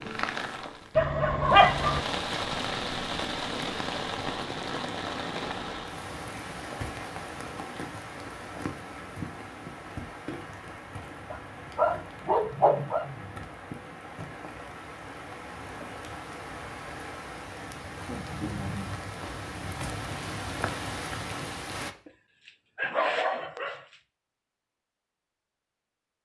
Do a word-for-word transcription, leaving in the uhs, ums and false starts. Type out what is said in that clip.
(no speech)